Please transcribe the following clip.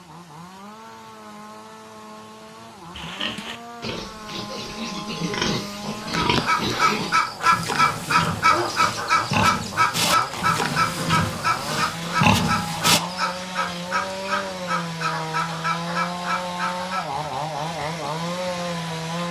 (no speech)